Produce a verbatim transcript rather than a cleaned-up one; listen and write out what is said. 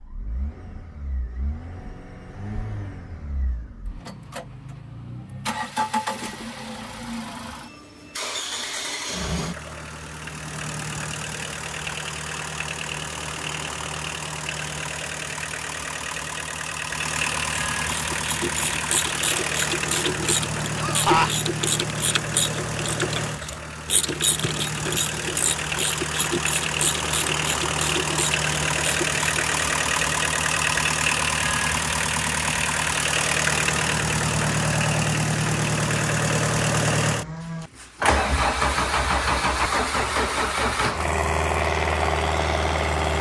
(no speech)